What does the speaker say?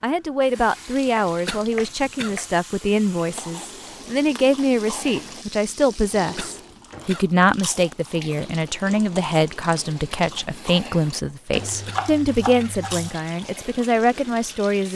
I had to wait about 3 hours while he was checking the stuff with the invoices, and then he gave me a receipt, which I still possess. He could not mistake the figure, and a turning of the head caused him to catch a faint glimpse of the face. "Tim to begin," said Blinkiron. "It's because I reckon my story is